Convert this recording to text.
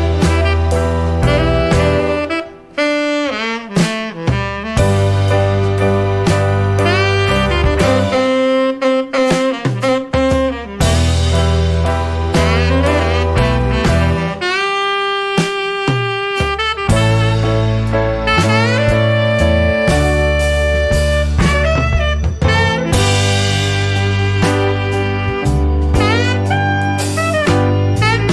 (no speech)